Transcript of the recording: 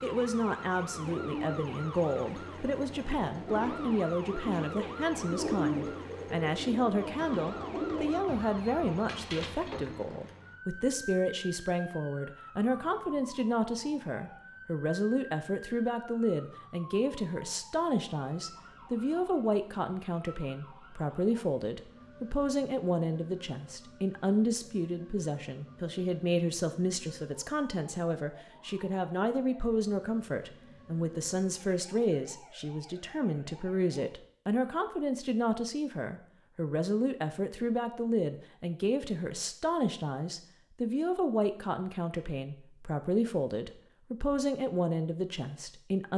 It was not absolutely ebony and gold, but it was Japan, black and yellow Japan of the handsomest kind, and as she held her candle, the yellow had very much the effect of gold. With this spirit she sprang forward, and her confidence did not deceive her. Her resolute effort threw back the lid and gave to her astonished eyes the view of a white cotton counterpane, properly folded, reposing at one end of the chest, in undisputed possession. Till she had made herself mistress of its contents, however, she could have neither repose nor comfort, and with the sun's first rays she was determined to peruse it. And her confidence did not deceive her. Her resolute effort threw back the lid and gave to her astonished eyes the view of a white cotton counterpane, properly folded, reposing at one end of the chest, in